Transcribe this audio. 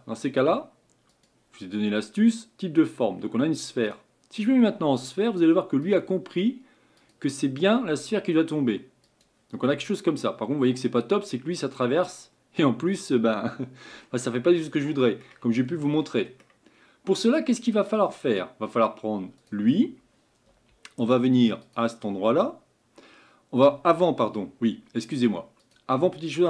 Dans ces cas-là, je vous ai donné l'astuce, type de forme. Donc on a une sphère. Si je me mets maintenant en sphère, vous allez voir que lui a compris que c'est bien la sphère qui doit tomber. Donc on a quelque chose comme ça. Par contre, vous voyez que c'est pas top, c'est que lui, ça traverse. Et en plus, ça ne fait pas du tout ce que je voudrais, comme j'ai pu vous montrer. Pour cela, qu'est-ce qu'il va falloir faire? Il va falloir prendre lui. On va venir à cet endroit-là. Avant, petite chose